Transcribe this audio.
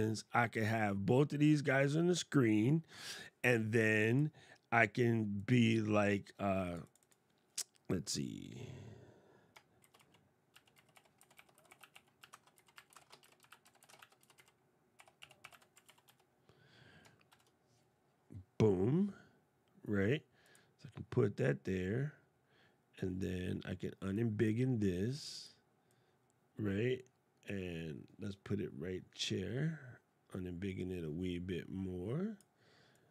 I can have both of these guys on the screen, and then I can be like, let's see. Boom, right? So I can put that there, and then I can unembiggen this, right? And let's put it right here, unembiggen it a wee bit more.